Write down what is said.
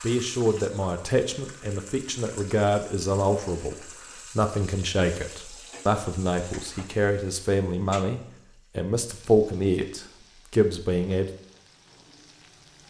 Be assured that my attachment and affectionate regard is unalterable. Nothing can shake it. Enough of Naples. He carried his family money, and Mr. Falconet, Gibbs being added.